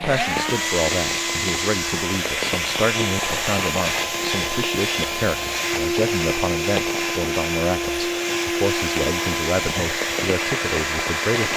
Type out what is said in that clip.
Passion stood for all that, and he was ready to believe that some startlingly profound remark, some appreciation of character, or a judgment upon an event, bordered on miraculous. The forces he egged into rapid motion, he articulated with the greatest